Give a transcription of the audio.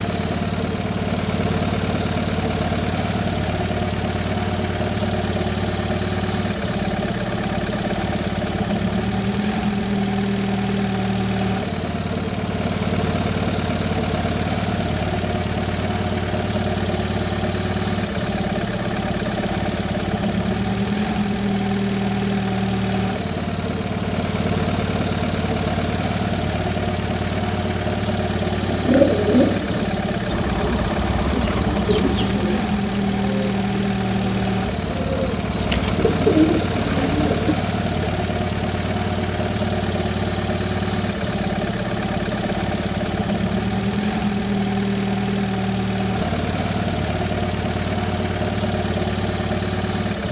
(no speech)